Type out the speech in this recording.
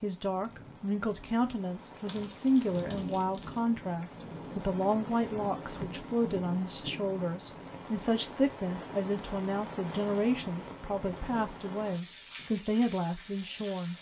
His dark, wrinkled countenance was in singular and wild contrast with the long white locks which floated on his shoulders, in such thickness as to announce that generations had probably passed away since they had last been shorn.